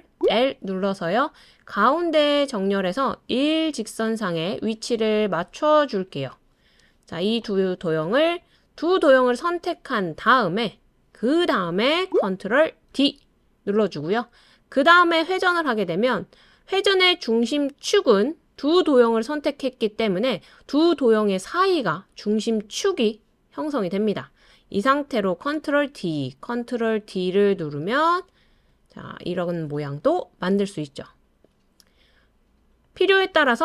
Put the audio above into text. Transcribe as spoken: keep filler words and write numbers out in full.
엘 눌러서요. 가운데 정렬해서 일직선상에 위치를 맞춰 줄게요. 자, 이 두 도형을 두 도형을 선택한 다음에 그 다음에 컨트롤 디 눌러주고요. 그 다음에 회전을 하게 되면 회전의 중심축은 두 도형을 선택했기 때문에 두 도형의 사이가 중심축이 형성이 됩니다. 이 상태로 컨트롤 디, 컨트롤 디를 누르면 자, 이런 모양도 만들 수 있죠. 필요에 따라서